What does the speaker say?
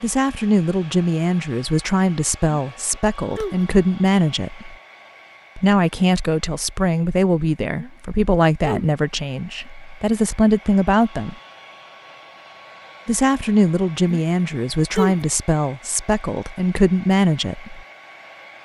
This afternoon, little Jimmy Andrews was trying to spell speckled and couldn't manage it. Now I can't go till spring, but they will be there, for people like that never change. That is the splendid thing about them. This afternoon, little Jimmy Andrews was trying to spell speckled and couldn't manage it.